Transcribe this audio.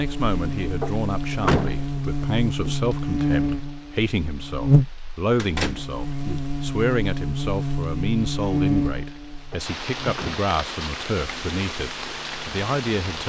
Next moment he had drawn up sharply, with pangs of self-contempt, hating himself, loathing himself, swearing at himself for a mean-souled ingrate, as he kicked up the grass and the turf beneath it. But the idea had